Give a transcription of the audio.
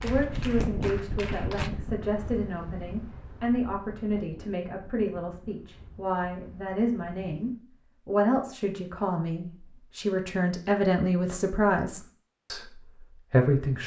The work she was engaged with at length suggested an opening, and the opportunity to make a pretty little speech. "Why, that is my name. What else should you call me?" she returned, evidently with surprise. "Everything